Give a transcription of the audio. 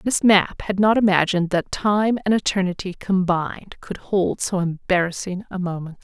Miss Mapp had not imagined that time and eternity combined could hold so embarrassing a moment.